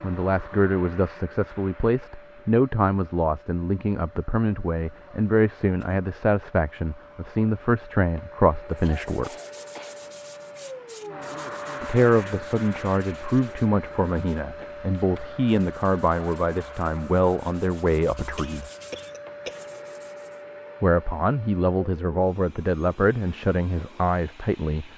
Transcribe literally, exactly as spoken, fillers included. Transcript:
When the last girder was thus successfully placed, no time was lost in linking up the permanent way, and very soon I had the satisfaction of seeing the first train cross the finished work. The terror of the sudden charge had proved too much for Mahina, and both he and the carbine were by this time well on their way up a tree. Whereupon he leveled his revolver at the dead leopard, and shutting his eyes tightly,